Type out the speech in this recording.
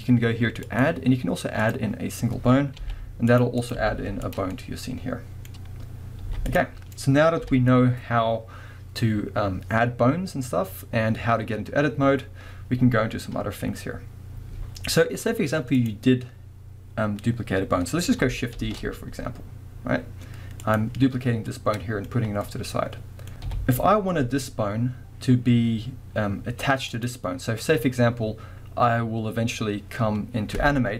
You can go here to add, and you can also add in a single bone, and that'll also add in a bone to your scene here. Okay, so now that we know how to add bones and stuff and how to get into edit mode, we can go into some other things here. So say for example you did duplicate a bone. So let's just go Shift D here, for example, right? I'm duplicating this bone here and putting it off to the side. If I wanted this bone to be attached to this bone, so say for example I will eventually come into animate